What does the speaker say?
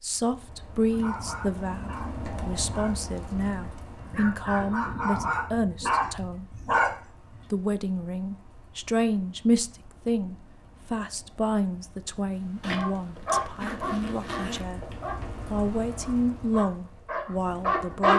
Soft breathes the vow, responsive now, in calm but earnest tone. The wedding ring, strange mystic thing, fast binds the twain in one pipe and rocking chair, while waiting long, while the bride